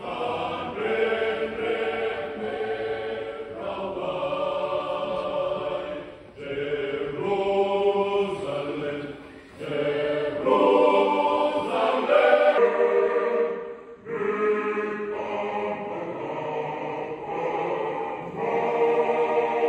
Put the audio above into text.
(no speech)